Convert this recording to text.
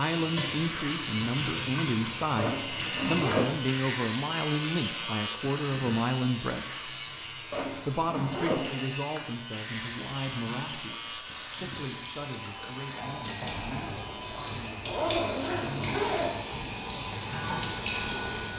Islands increase in number and in size, some of them being over a mile in length by a quarter of a mile in breadth. The bottoms frequently resolve themselves into wide morasses, thickly studded with great weeds and weeds.